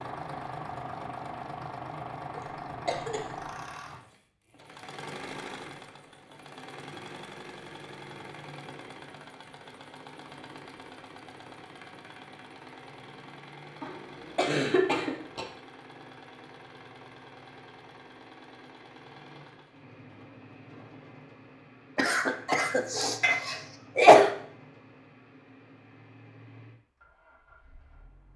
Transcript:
(no speech)